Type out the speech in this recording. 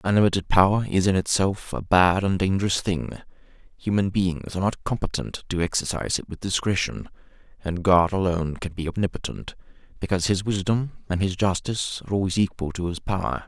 Unlimited power is in itself a bad and dangerous thing. Human beings are not competent to exercise it with discretion, and God alone can be omnipotent, because his wisdom and his justice are always equal to his power.